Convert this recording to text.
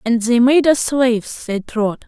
and they made us slaves, said Trot.